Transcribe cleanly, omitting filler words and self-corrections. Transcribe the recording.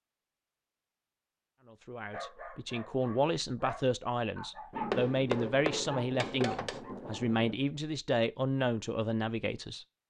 Throughout between Cornwallis and Bathurst Islands, though made in the very summer he left England, has remained even to this day unknown to other navigators.